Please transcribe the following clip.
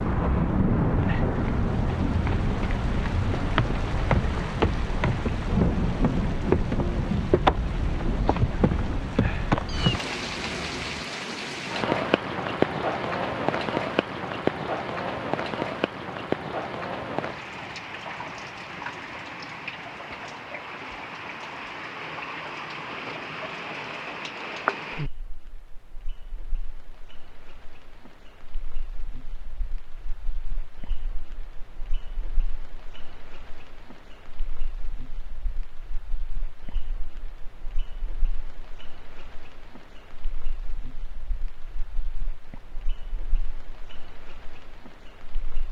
(no speech)